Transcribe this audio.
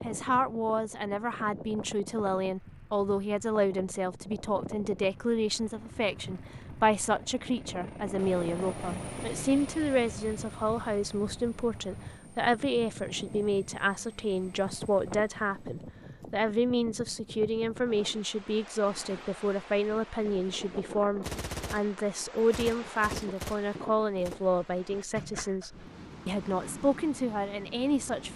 His heart was and ever had been true to Lillian, although he had allowed himself to be talked into declarations of affection by such a creature as Amelia Roper. It seemed to the residents of Hull House most important that every effort should be made to ascertain just what did happen, that every means of securing information should be exhausted before a final opinion should be formed, and this odium fastened upon a colony of law-abiding citizens. He had not spoken to her in any such